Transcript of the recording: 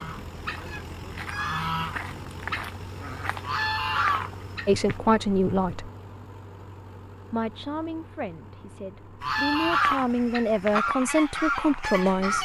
Ace quite a new light. My charming friend, he said, be more charming than ever, consent to a compromise.